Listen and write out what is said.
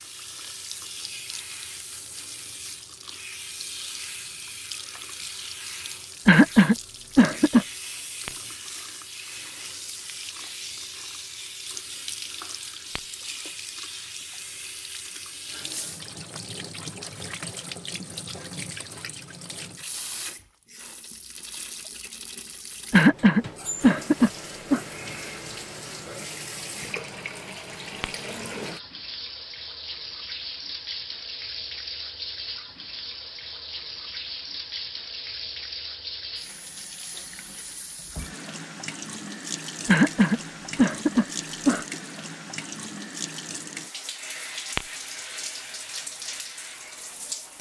(no speech)